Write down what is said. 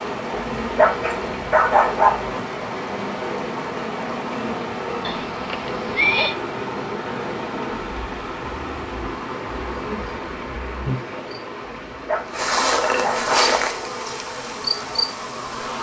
(no speech)